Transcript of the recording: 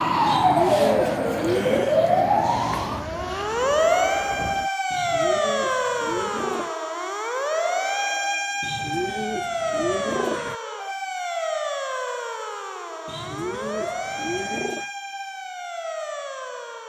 (no speech)